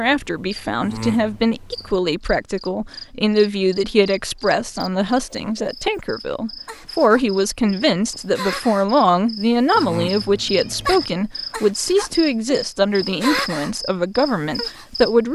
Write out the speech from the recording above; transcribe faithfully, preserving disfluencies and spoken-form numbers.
after be found mm. to have been equally practical in the view that he had expressed on the hustings at Tankerville, for he was convinced that before long the anomaly of which he had spoken would cease to exist under the influence of a government that would